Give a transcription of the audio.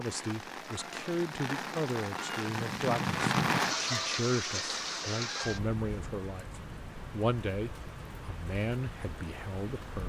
modesty was carried to the other extreme of blackness. She cherished a frightful memory of her life. One day, a man had beheld her